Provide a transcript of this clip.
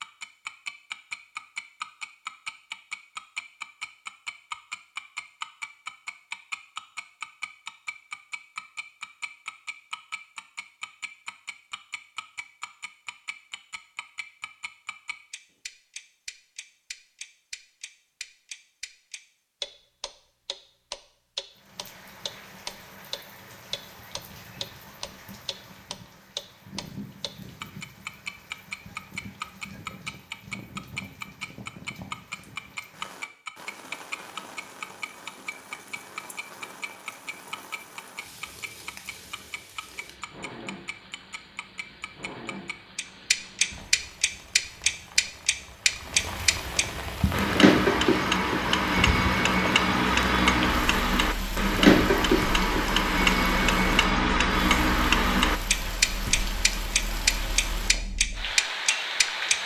(no speech)